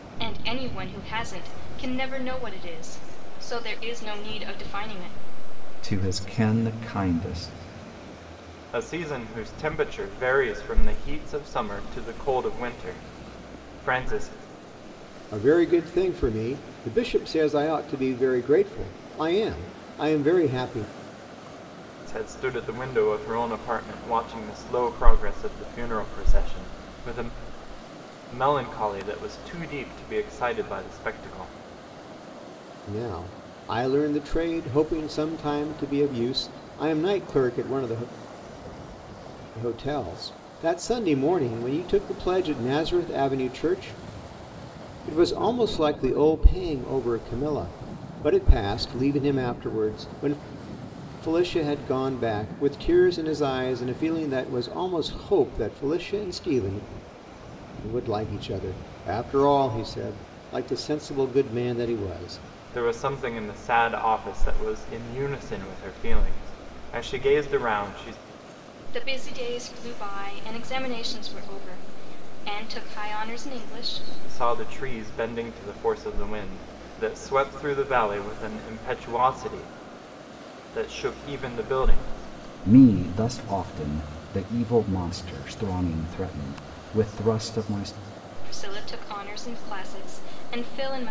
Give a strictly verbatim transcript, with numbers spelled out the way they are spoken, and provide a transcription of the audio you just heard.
and anyone who hasn't can never know what it is, so there is no need of defining it. To his kin the kindest. A season whose temperature varies from the heats of summer to the cold of winter. Francis. A very good thing for me. The bishop says I ought to be very grateful. I am. I am very happy. Had stood at the window of her own apartment watching the slow progress of the funeral procession, with a melancholy that was too deep to be excited by the spectacle. Now, I learn the trade, hoping sometime to be of use. I am night clerk at one of the, ho the hotels. That Sunday morning, when you took the pledge at Nazareth Avenue Church, it was almost like the old pang over Camilla, but it passed, leaving him afterwards, when Felicia had gone back, with tears in his eyes and a feeling that was almost hope that Felicia and Stephen would like each other. After all, he said, like the sensible good man that he was. There was something in the sad office that was in unison with her feelings. As she gazed around, she... The busy days flew by, and examinations were over. Anne took high honors in English. Saw the trees bending to the force of the wind, that swept through the valley with an impetuosity that shook even the buildings. Me, thus often, the evil monsters thronging threatened, with thrust of my... Priscilla took honors in classics, and Phil and